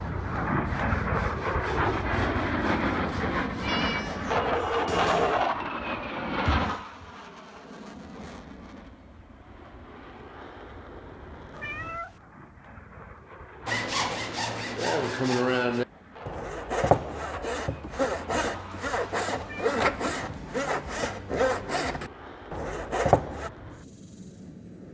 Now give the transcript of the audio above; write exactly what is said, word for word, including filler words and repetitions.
Yeah, we're coming around now.